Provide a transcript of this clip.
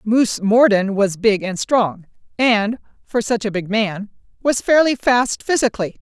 Moose Morden was big and strong, and, for such a big man, was fairly fast physically.